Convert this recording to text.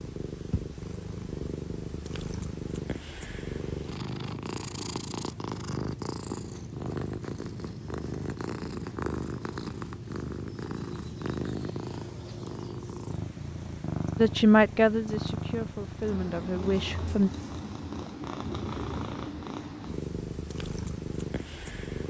That she might gather the secure fulfillment of her wish from